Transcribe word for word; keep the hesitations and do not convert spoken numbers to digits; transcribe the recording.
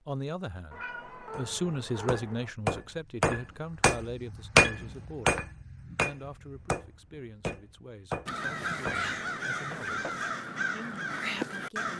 On the other hand, as soon as his resignation was accepted, he had come to Our Lady of the Snows as a boy, and after a brief experience of its ways, started to learn as a novice.